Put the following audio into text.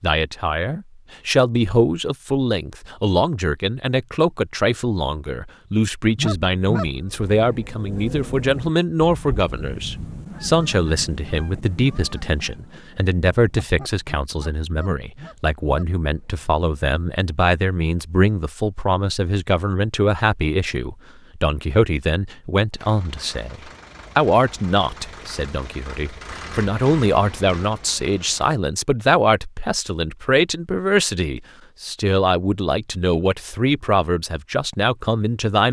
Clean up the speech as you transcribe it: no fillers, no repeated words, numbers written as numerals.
Thy attire shall be hose of full length, a long jerkin, and a cloak a trifle longer. Loose breeches by no means, for they are becoming neither for gentlemen nor for governors." Sancho listened to him with the deepest attention, and endeavored to fix his counsels in his memory, like one who meant to follow them and by their means bring the full promise of his government to a happy issue. Don Quixote then went on to say, "Thou art not," said Don Quixote, "for not only art thou not sage silence, but thou art pestilent prate and perversity. Still I would like to know what 3 proverbs have just now come into thy